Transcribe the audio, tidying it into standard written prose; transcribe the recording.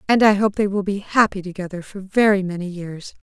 and I hope they will be happy together for very many years.